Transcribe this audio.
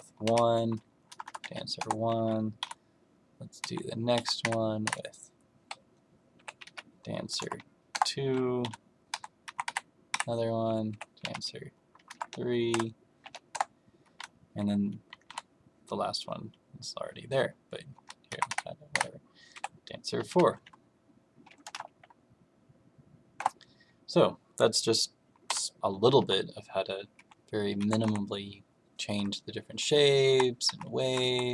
1, dancer 1. Let's do the next one with dancer 2, another one, dancer 3, and then the last one is already there, but here, whatever, dancer 4. So that's just a little bit of how to very minimally change the different shapes and waves.